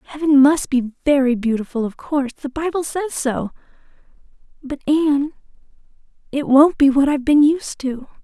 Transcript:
Heaven must be very beautiful, of course. The Bible says so. But, Anne, it won't be what I've been used to.